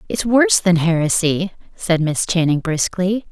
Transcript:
"It's worse than heresy," said Miss Channing briskly.